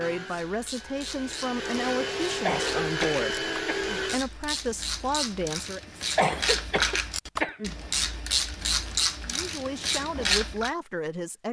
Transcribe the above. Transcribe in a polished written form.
by recitations from an elocutionist on board, and a practiced clog dancer usually shouted with laughter at his